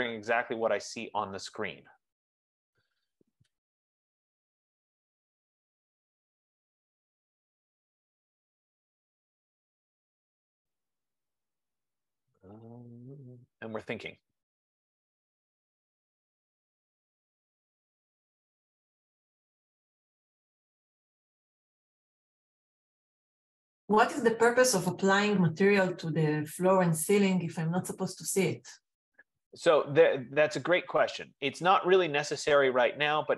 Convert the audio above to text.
exactly what I see on the screen. And we're thinking. What is the purpose of applying material to the floor and ceiling if I'm not supposed to see it? So that's a great question. It's not really necessary right now, but